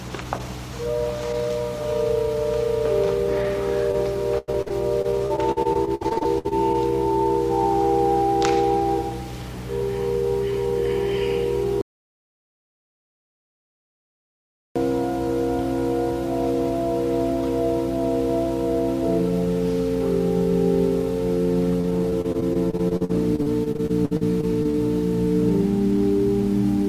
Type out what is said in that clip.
(no speech)